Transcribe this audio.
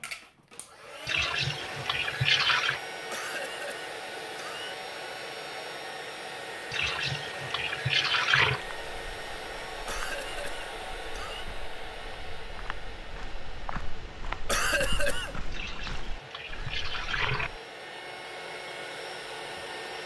(no speech)